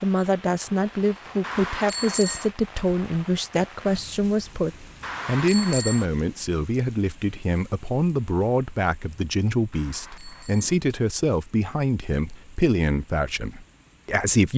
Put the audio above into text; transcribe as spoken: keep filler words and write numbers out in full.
The mother does not live who could have resisted the tone in which that question was put. And in another moment Sylvia had lifted him upon the broad back of the gentle beast, and seated herself behind him, pillion fashion. "As if